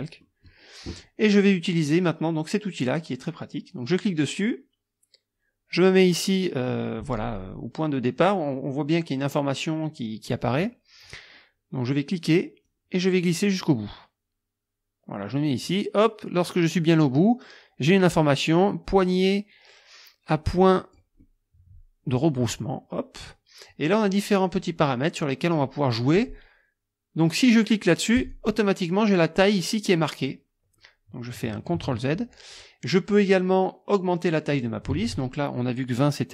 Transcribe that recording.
Et je vais utiliser maintenant donc cet outil-là qui est très pratique. Donc je clique dessus, je me mets ici voilà, au point de départ, on voit bien qu'il y a une information qui apparaît. Donc je vais cliquer et je vais glisser jusqu'au bout. Voilà, je me mets ici, hop, lorsque je suis bien au bout, j'ai une information, poignée à point de rebroussement, hop. Et là on a différents petits paramètres sur lesquels on va pouvoir jouer. Donc si je clique là-dessus, automatiquement j'ai la taille ici qui est marquée. Donc je fais un CTRL Z. Je peux également augmenter la taille de ma police. Donc là on a vu que 20 c'était